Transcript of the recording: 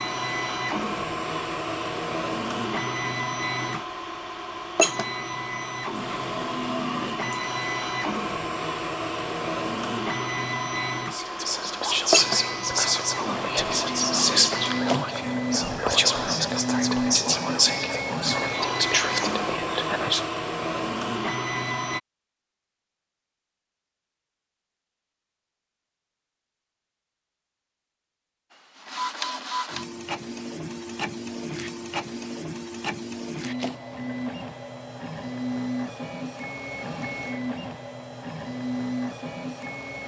(no speech)